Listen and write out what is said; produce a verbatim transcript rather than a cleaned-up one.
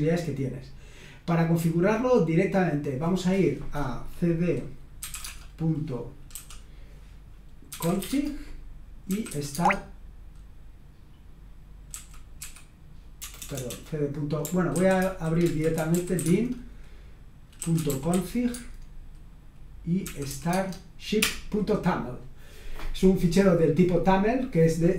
posibilidades que tienes. Para configurarlo directamente vamos a ir a cd punto config y start, perdón, cd. Bueno, voy a abrir directamente bin punto config y start ship punto taml. Es un fichero del tipo taml que es de